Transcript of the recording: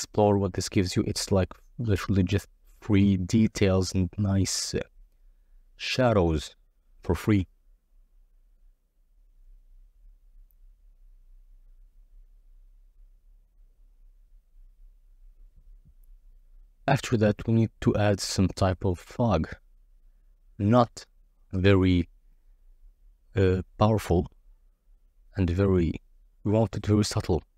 explore what this gives you. It's like literally just free details and nice shadows for free. After that, we need to add some type of fog. Not very powerful, and we want it very subtle.